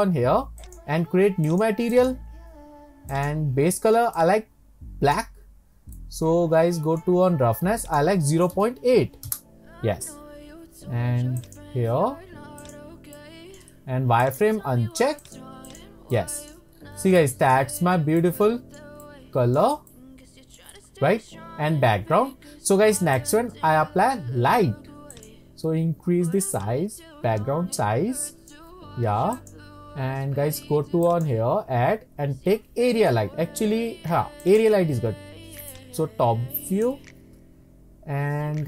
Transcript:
on here and create new material, and base color I like black. So guys, go to on roughness, I like 0.8. Yes. And here, and wireframe unchecked. Yes. See guys, that's my beautiful color, right? And background. So guys, next one I apply light. So increase the size, background size. Yeah. And guys, go to on here, add, and take area light. Actually, area light is good. So top view, and